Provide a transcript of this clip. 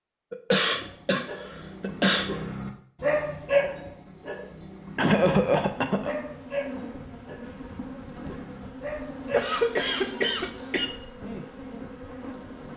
(no speech)